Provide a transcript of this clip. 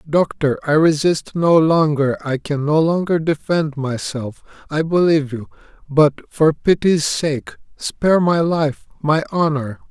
Doctor, I resist no longer. I can no longer defend myself. I believe you. But for pity's sake, spare my life, my honor.